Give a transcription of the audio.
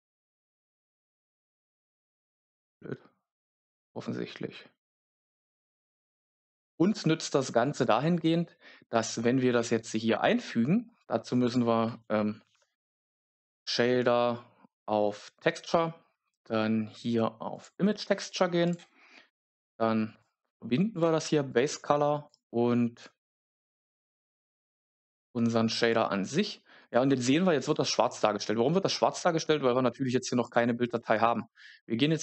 Blöd, offensichtlich. Uns nützt das Ganze dahingehend, dass wenn wir das jetzt hier einfügen, dazu müssen wir Shader auf Texture, dann hier auf Image Texture gehen, dann verbinden wir das hier Base Color und unseren Shader an sich. Ja, und jetzt sehen wir, jetzt wird das schwarz dargestellt. Warum wird das schwarz dargestellt? Weil wir natürlich jetzt hier noch keine Bilddatei haben. Wir gehen jetzt